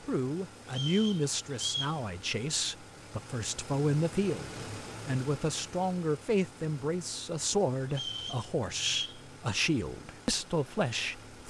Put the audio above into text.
True, a new mistress now I chase, the first foe in the field, and with a stronger faith embrace a sword, a horse, a shield. Crystal flesh